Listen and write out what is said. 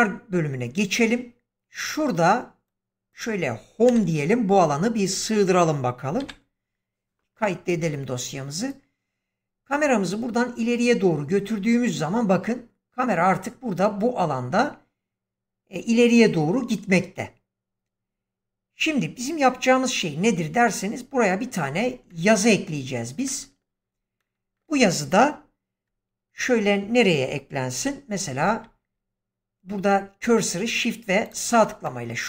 bölümüne geçelim. Şurada şöyle home diyelim. Bu alanı bir sığdıralım bakalım. Kaydedelim dosyamızı. Kameramızı buradan ileriye doğru götürdüğümüz zaman bakın kamera artık burada bu alanda ileriye doğru gitmekte. Şimdi bizim yapacağımız şey nedir derseniz buraya bir tane yazı ekleyeceğiz biz. Bu yazı da şöyle nereye eklensin? Mesela burada cursor'ı shift ve sağ tıklamayla